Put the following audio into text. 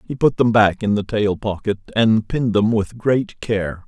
He put them back in the tail pocket and pinned them with great care.